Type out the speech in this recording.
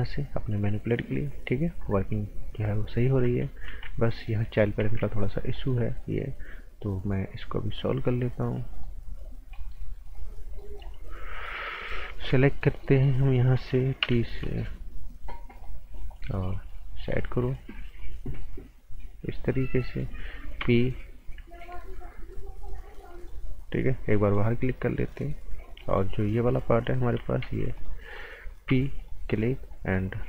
से अपने मैनिपुलेट के लिए, ठीक है। वर्किंग जो है वो सही हो रही है, बस यह चाइल्ड पेरेंट का थोड़ा सा इशू है ये, तो मैं इसको अभी सॉल्व कर लेता हूँ। सेलेक्ट करते हैं हम यहाँ से T से और सेट करो इस तरीके से P, ठीक है। एक बार बाहर क्लिक कर लेते हैं और जो ये वाला पार्ट है हमारे पास, ये P क्लिक एंड